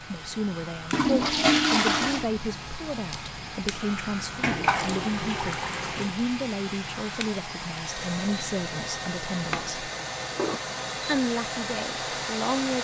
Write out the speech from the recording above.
No sooner were they uncorked than the blue vapours poured out and became transformed into living people, in whom the lady joyfully recognised her many servants and attendants. Unlucky day! Long live